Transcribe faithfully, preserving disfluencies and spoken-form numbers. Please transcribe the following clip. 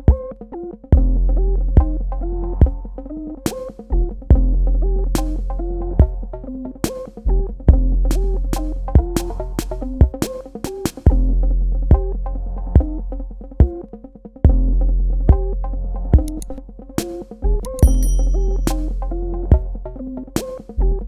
(no speech)